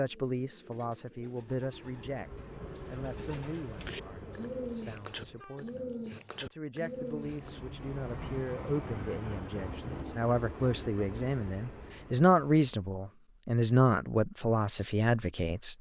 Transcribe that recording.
Such beliefs, philosophy will bid us reject, unless some new one is found to support them. But to reject the beliefs which do not appear open to any objections, however closely we examine them, is not reasonable, and is not what philosophy advocates.